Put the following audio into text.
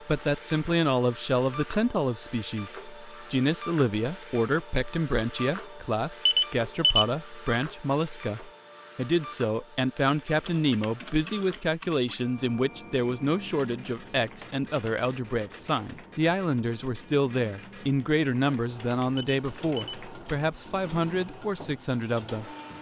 But that's simply an olive shell of the tent olive species. Genus Olivia, order Pectenbranchia, class Gastropoda, branch Mollusca. I did so, and found Captain Nemo busy with calculations in which there was no shortage of x and other algebraic signs. The islanders were still there, in greater numbers than on the day before, perhaps 500 or 600 of them.